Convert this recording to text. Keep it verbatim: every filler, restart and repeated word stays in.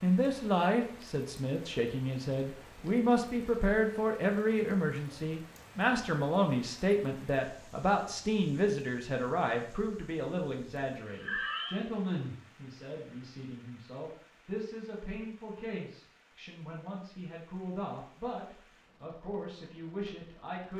"In this life," said Smith, shaking his head, "we must be prepared for every emergency." Master Maloney's statement that about Steen visitors had arrived proved to be a little exaggerated. "Gentlemen," he said, reseating himself, "this is a painful case when once he had cooled off, but, of course, if you wish it, I could